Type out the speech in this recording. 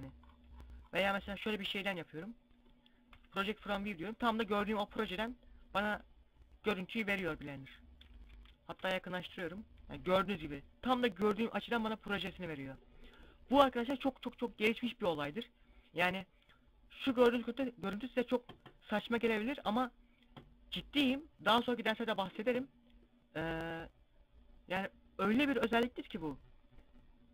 Veya mesela şöyle bir şeyden yapıyorum. Project from view diyorum. Tam da gördüğüm o projeden bana görüntüyü veriyor Blender. Hatta yakınlaştırıyorum. Yani gördüğünüz gibi tam da gördüğüm açıdan bana projesini veriyor. Bu arkadaşlar çok gelişmiş bir olaydır. Yani şu gördüğünüz görüntü size çok saçma gelebilir ama ciddiyim. Daha sonraki derslerde bahsederim. Yani öyle bir özelliktir ki bu.